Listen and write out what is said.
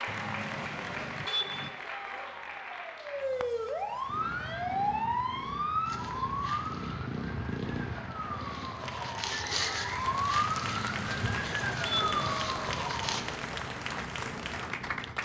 (no speech)